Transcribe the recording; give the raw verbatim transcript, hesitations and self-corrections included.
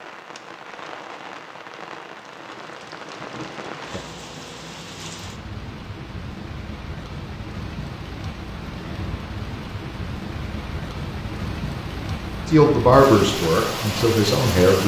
Steal the barber's work until his own hair